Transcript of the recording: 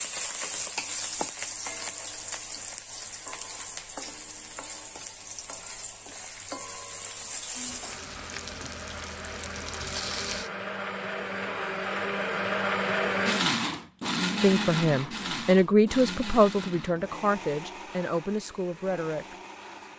For him, and agreed to his proposal to return to Carthage and open a school of rhetoric.